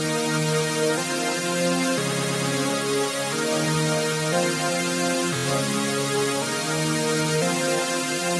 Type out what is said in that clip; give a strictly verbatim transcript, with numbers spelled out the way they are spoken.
(no speech)